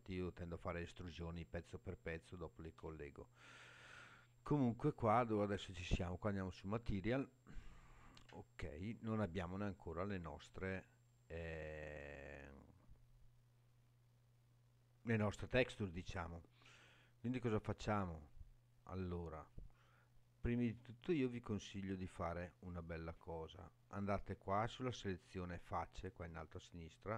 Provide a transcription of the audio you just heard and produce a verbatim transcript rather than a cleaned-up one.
io tendo a fare le estrusioni pezzo per pezzo, dopo le collego. Comunque qua dove adesso ci siamo, qua andiamo su material, ok, non abbiamo ancora le nostre eh, le nostre texture, diciamo. Quindi cosa facciamo? Allora, prima di tutto io vi consiglio di fare una bella cosa: andate qua sulla selezione facce, qua in alto a sinistra,